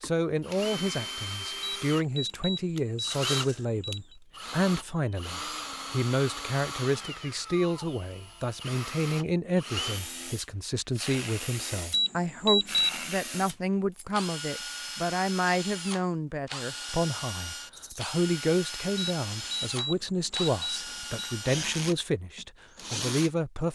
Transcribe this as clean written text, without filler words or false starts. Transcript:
So in all his actings, during his 20 years sojourn with Laban, and finally, he most characteristically steals away, thus maintaining in everything his consistency with himself. I hoped that nothing would come of it, but I might have known better. On high, the Holy Ghost came down as a witness to us that redemption was finished, a believer